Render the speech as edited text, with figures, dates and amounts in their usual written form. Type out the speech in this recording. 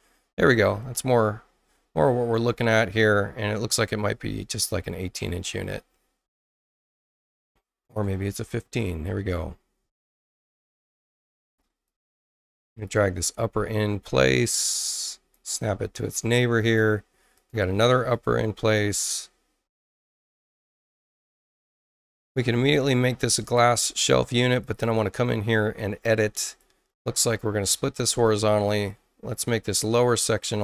There we go. That's more what we're looking at here, and it looks like it might be just like an 18-inch unit. Or maybe it's a 15. There we go. I'm going to drag this upper in place, snap it to its neighbor here. We got another upper in place. We can immediately make this a glass shelf unit, but then I want to come in here and edit. Looks like we're going to split this horizontally. Let's make this lower section